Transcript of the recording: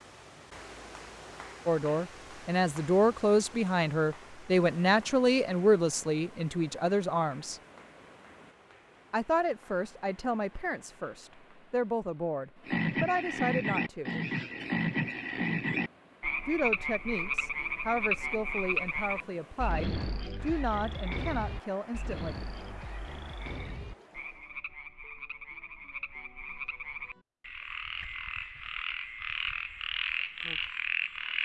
corridor, and as the door closed behind her, they went naturally and wordlessly into each other's arms. I thought at first I'd tell my parents first. They're both aboard, but I decided not to. Judo techniques, however skillfully and powerfully applied, do not and cannot kill instantly.